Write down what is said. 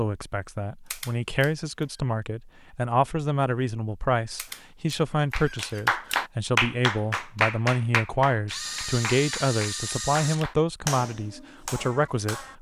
expects that, when he carries his goods to market and offers them at a reasonable price, he shall find purchasers, and shall be able, by the money he acquires, to engage others to supply him with those commodities which are requisite